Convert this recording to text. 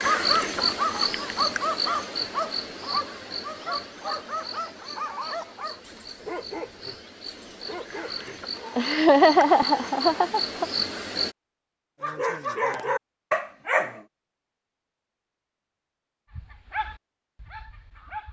(no speech)